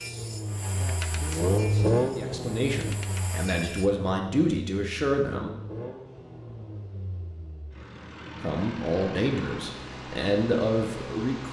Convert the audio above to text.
the explanation, and that it was my duty to assure them from all dangers, and of